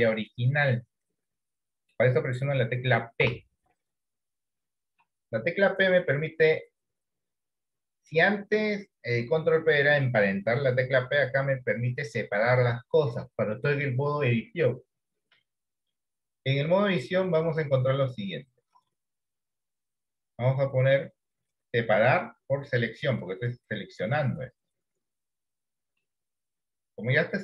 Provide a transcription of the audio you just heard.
original. Para eso presiono la tecla P. La tecla P me permite, si antes control P era emparentar, la tecla P acá me permite separar las cosas. Pero estoy en el modo edición. En el modo edición vamos a encontrar lo siguiente. Vamos a poner separar por selección, porque estoy seleccionando esto. Como ya está